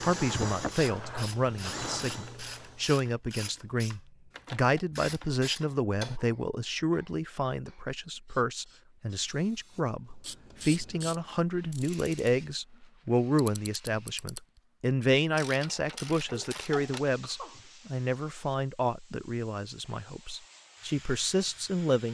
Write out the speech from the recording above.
Harpies will not fail to come running at the signal, showing up against the green. Guided by the position of the web, they will assuredly find the precious purse, and a strange grub, feasting on 100 new-laid eggs, will ruin the establishment. In vain I ransack the bushes that carry the webs. I never find aught that realizes my hopes. She persists in living